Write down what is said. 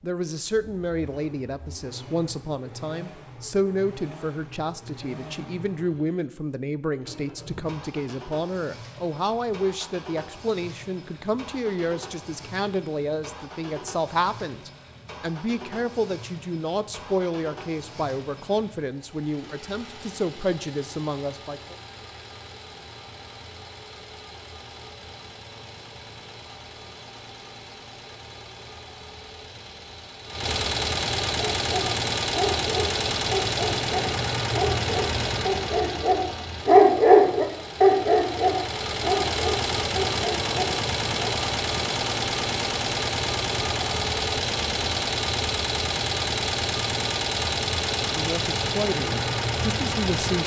There was a certain married lady at Ephesus once upon a time, so noted for her chastity that she even drew women from the neighboring states to come to gaze upon her. Oh, how I wish that the explanation could come to your ears just as candidly as the thing itself happened. And be careful that you do not spoil your case by overconfidence when you attempt to sow prejudice among us by... Quite because he was so